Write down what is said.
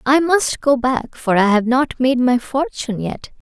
I must go back, for I have not made my fortune yet.